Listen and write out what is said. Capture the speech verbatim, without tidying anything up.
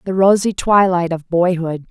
the rosy twilight of boyhood,